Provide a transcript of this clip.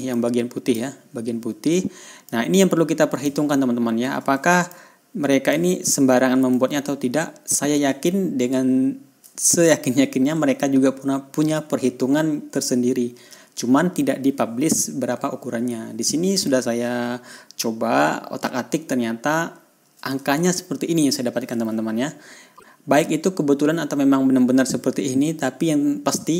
yang bagian putih ya, bagian putih. Nah, ini yang perlu kita perhitungkan teman-teman ya, apakah mereka ini sembarangan membuatnya atau tidak. Saya yakin dengan seyakin-yakinnya mereka juga punya perhitungan tersendiri. Cuman tidak dipublish berapa ukurannya. Di sini sudah saya coba otak-atik, ternyata angkanya seperti ini yang saya dapatkan teman-teman ya. Baik itu kebetulan atau memang benar-benar seperti ini, tapi yang pasti